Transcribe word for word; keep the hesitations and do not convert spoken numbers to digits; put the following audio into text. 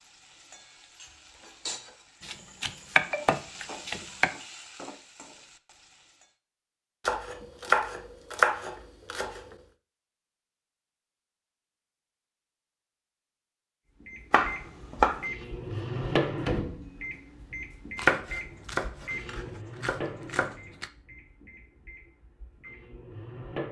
(no speech)